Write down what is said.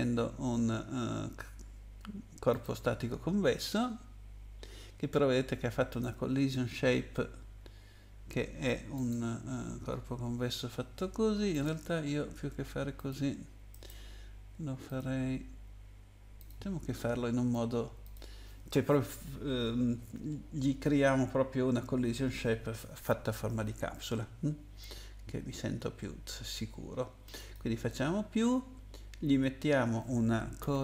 un corpo statico convesso, che però vedete che ha fatto una collision shape che è un corpo convesso fatto così. In realtà io più che fare così lo farei, diciamo che farlo in un modo, cioè proprio gli creiamo proprio una collision shape fatta a forma di capsula, che mi sento più sicuro. Quindi facciamo più, gli mettiamo una